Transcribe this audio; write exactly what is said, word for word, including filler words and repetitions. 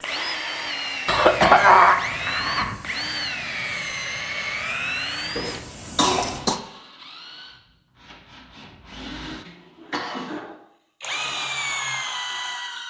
(no speech)